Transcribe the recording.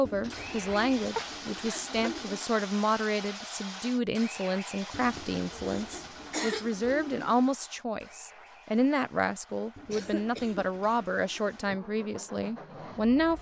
Moreover, his language, which was stamped with a sort of moderated, subdued insolence and crafty insolence, was reserved and almost choice; and in that rascal, who had been nothing but a robber a short time previously, one now